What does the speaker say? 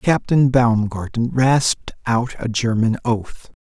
Captain Baumgarten rasped out a German oath.